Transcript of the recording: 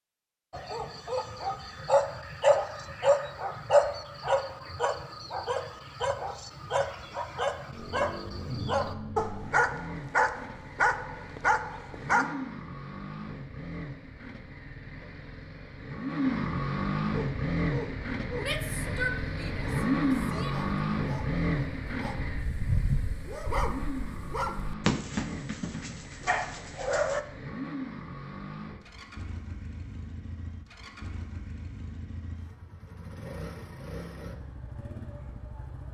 (no speech)